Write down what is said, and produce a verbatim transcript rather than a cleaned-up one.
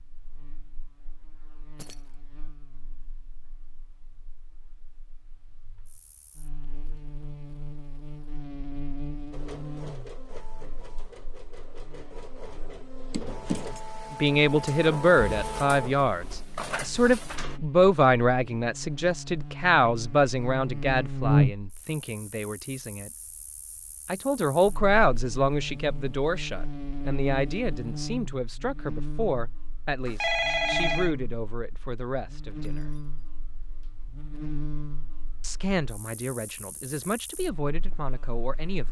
Being able to hit a bird at five yards. A sort of bovine ragging that suggested cows buzzing round a gadfly and thinking they were teasing it. I told her whole crowds as long as she kept the door shut, and the idea didn't seem to have struck her before. At least, she brooded over it for the rest of dinner. Scandal, my dear Reginald, is as much to be avoided at Monaco or any of